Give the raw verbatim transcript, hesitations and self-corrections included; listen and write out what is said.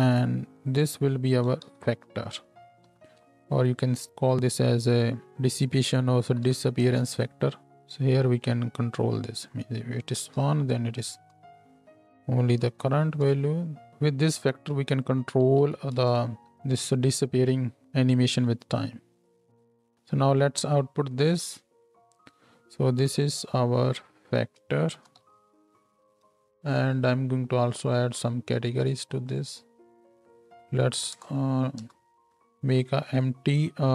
and this will be our vector, or you can call this as a dissipation or so disappearance vector. So here we can control this. If it is one, then it is only the current value. With this vector we can control the this disappearing animation with time. So now let's output this. So this is our vector, and I'm going to also add some categories to this. Let's uh, make a empty uh,